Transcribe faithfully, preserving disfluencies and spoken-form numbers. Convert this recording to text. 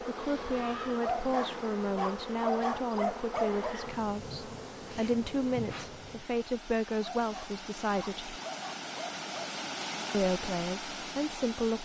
The croupier, who had paused for a moment, now went on quickly with his cards, and in two minutes the fate of Burgo's wealth was decided. Trio players and simple